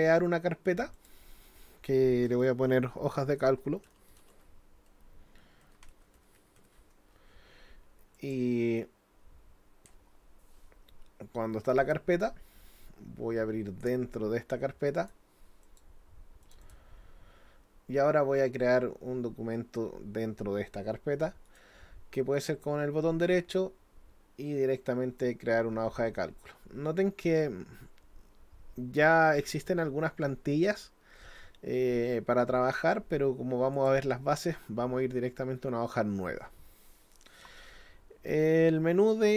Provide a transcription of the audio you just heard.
crear una carpeta que le voy a poner hojas de cálculo. Y cuando está la carpeta, voy a abrir dentro de esta carpeta. Y ahora voy a crear un documento dentro de esta carpeta, que puede ser con el botón derecho y directamente crear una hoja de cálculo. Noten que ya existen algunas plantillas para trabajar, pero como vamos a ver las bases, vamos a ir directamente a una hoja nueva. El menú de